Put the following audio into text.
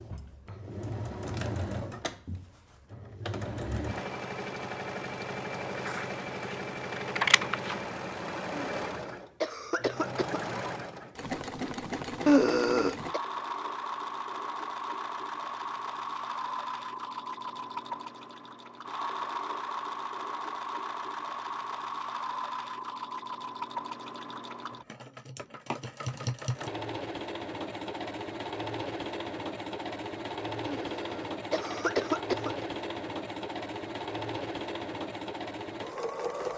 (no speech)